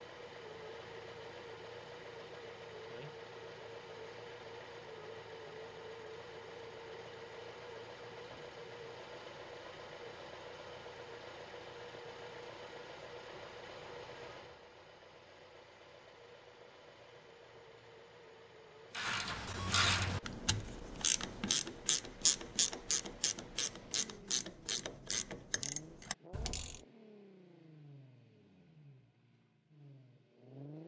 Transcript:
(no speech)